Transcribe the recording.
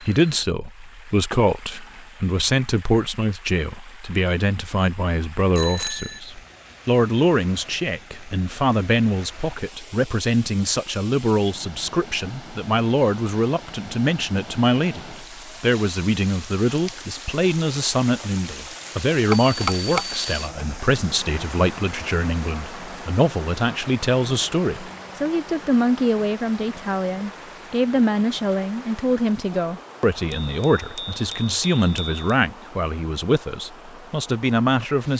He did so, was caught, and was sent to Portsmouth Jail to be identified by his brother officers. Lord Loring's cheque in Father Benwell's pocket, representing such a liberal subscription that my lord was reluctant to mention it to my lady. There was the reading of the riddle, as plain as the sun at noonday. A very remarkable work, Stella, in the present state of light literature in England. A novel that actually tells a story. So he took the monkey away from the Italian, gave the man a shilling, and told him to go. In the order that his concealment of his rank while he was with us must have been a matter of necessity.